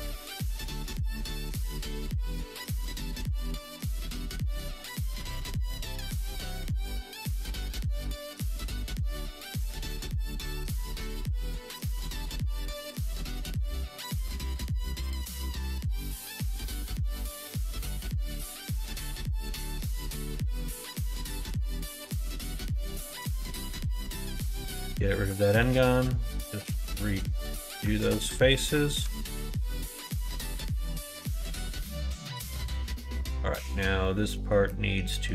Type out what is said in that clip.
Get rid of that end gun. Just redo those faces. All right, now this part needs to